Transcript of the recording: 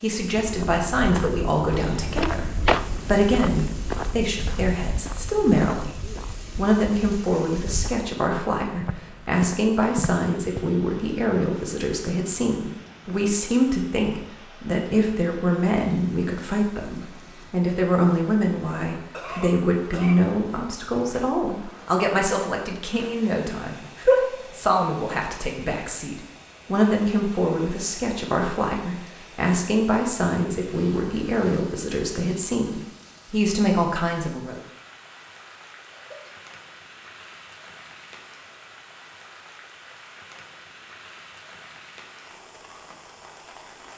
He suggested by signs that we all go down together. But again, they shook their heads, still merrily. One of them came forward with a sketch of our flyer, asking by signs if we were the aerial visitors they had seen. We seemed to think that if there were men, we could fight them, and if there were only women, why, they would be no obstacles at all. I'll get myself elected king in no time. Solomon will have to take a back seat. One of them came forward with a sketch of our flyer, asking by signs if we were the aerial visitors they had seen. He used to make all kinds of a road.